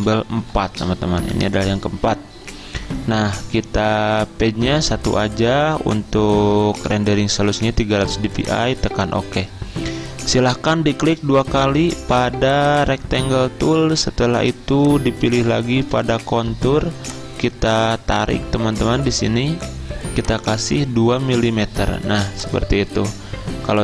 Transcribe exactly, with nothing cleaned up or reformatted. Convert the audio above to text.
empat teman-teman. Ini adalah yang keempat. Nah, kita page-nya satu aja. Untuk rendering solusinya tiga ratus dpi, tekan OK. Silahkan diklik dua kali pada rectangle tool. Setelah itu dipilih lagi pada kontur. Kita tarik teman-teman, di sini kita kasih dua milimeter. Nah, seperti itu. Kalau